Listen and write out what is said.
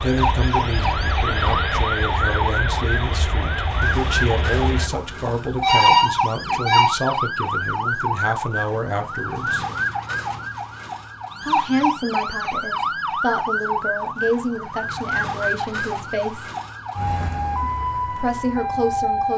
Here come the lady, putting Mountjoy in her Wednesday in the street, of which he had only such garbled account as Mountjoy himself had given him within half an hour afterwards. "How handsome my papa is," thought the little girl, gazing with affectionate admiration into his face. Pressing her closer and closer